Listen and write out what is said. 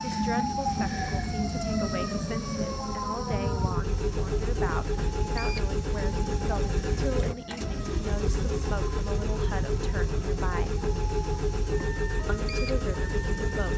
This dreadful spectacle seemed to take away his senses, and all day long he wandered about, without knowing where he was going, till in the evening he noticed some smoke from a little hut of turf near by. Into the river became a boat